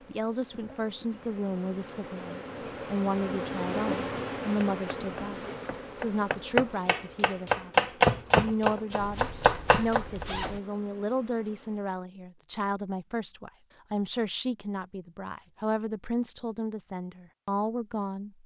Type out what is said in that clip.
The eldest went first into the room where the slipper was, and wanted to try it on, and the mother stood by. "This is not the true bride," said he to the father. "Have you no other daughters?" "No," said he, "there is only a little dirty Cinderella here, the child of my first wife. I am sure she cannot be the bride." However, the prince told him to send her. All were gone,